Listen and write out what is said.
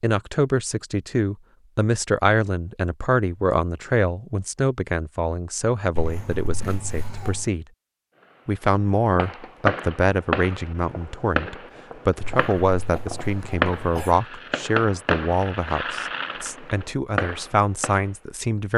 In October 1962, a Mr. Ireland and a party were on the trail when snow began falling so heavily that it was unsafe to proceed. We found more up the bed of a raging mountain torrent, but the trouble was that the stream came over a rock sheer as the wall of a house, and 2 others found signs that seemed very